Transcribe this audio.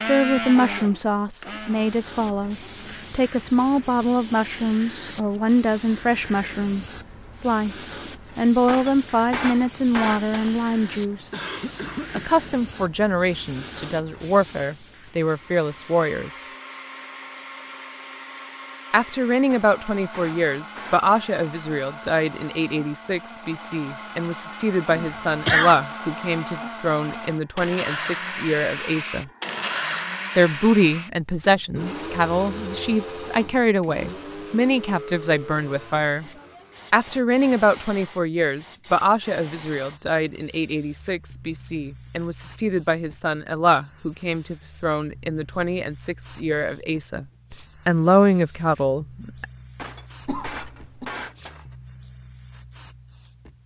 Serve with a mushroom sauce, made as follows. Take a small bottle of mushrooms, or 1 dozen fresh mushrooms, sliced, and boil them 5 minutes in water and lime juice. Accustomed for generations to desert warfare, they were fearless warriors. After reigning about 24 years, Baasha of Israel died in 886 BC and was succeeded by his son Elah, who came to the throne in the 26th year of Asa. Their booty and possessions, cattle, sheep, I carried away. Many captives I burned with fire. After reigning about 24 years, Baasha of Israel died in 886 BC and was succeeded by his son Elah, who came to the throne in the 26th year of Asa. And lowing of cattle